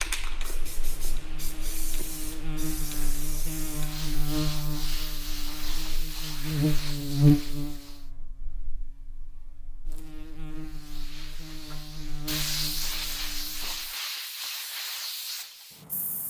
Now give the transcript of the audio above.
(no speech)